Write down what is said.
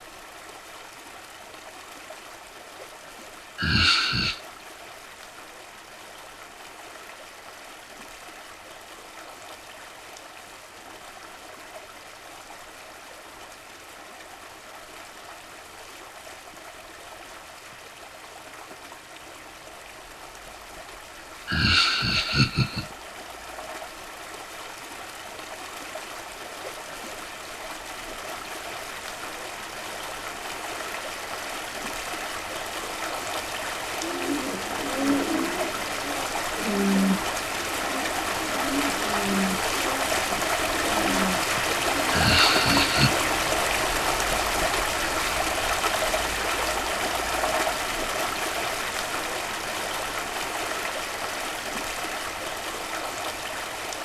(no speech)